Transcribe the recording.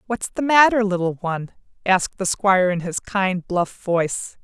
"What's the matter, little one?" asked the Squire in his kind, bluff voice.